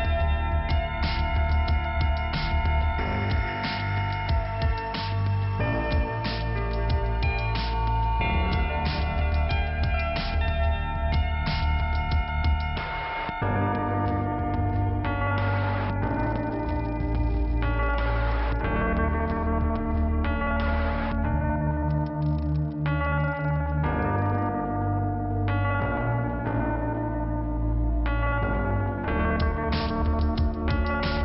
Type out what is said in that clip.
(no speech)